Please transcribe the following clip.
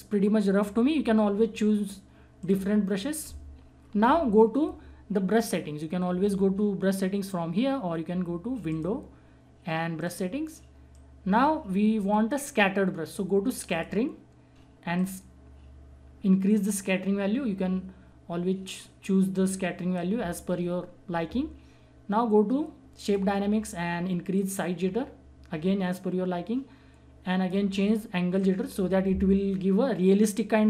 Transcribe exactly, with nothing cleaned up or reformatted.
it's pretty much rough to me. You can always choose different brushes. Now go to the brush settings. You can always go to brush settings from here, or you can go to window and brush settings. Now we want a scattered brush, so go to scattering and increase the scattering value. You can always choose the scattering value as per your liking. Now go to shape dynamics and increase side jitter, again as per your liking, and again change angle jitter so that it will give a realistic kind